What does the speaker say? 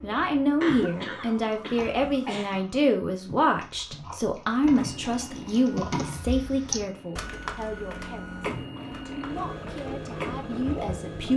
I am known here, and I fear everything I do is watched, so I must trust that you will be safely cared for. Tell your parents I do not care to have you as a pupil.